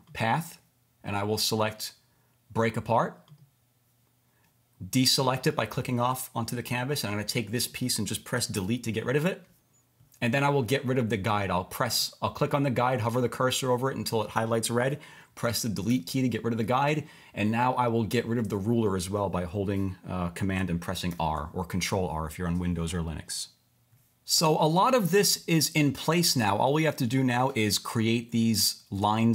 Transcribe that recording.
path, and I will select break apart, deselect it by clicking off onto the canvas, and I'm going to take this piece and just press delete to get rid of it. And then I will get rid of the guide. I'll click on the guide, hover the cursor over it until it highlights red, press the delete key to get rid of the guide, and now I will get rid of the ruler as well by holding Command and pressing R, or Control R if you're on Windows or Linux. So a lot of this is in place now. All we have to do now is create these lines